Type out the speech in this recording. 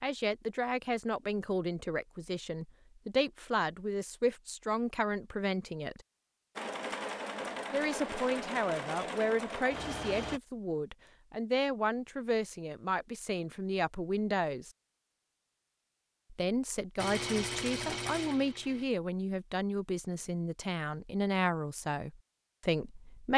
As yet, the drag has not been called into requisition, the deep flood with a swift, strong current preventing it. There is a point, however, where it approaches the edge of the wood, and there one traversing it might be seen from the upper windows. Then, said Guy to his tutor, I will meet you here when you have done your business in the town in an hour or so. Think,